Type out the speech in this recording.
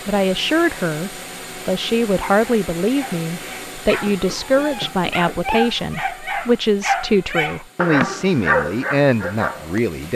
But I assured her, though she would hardly believe me, that you discouraged my application, which is too true. Only seemingly, and not really,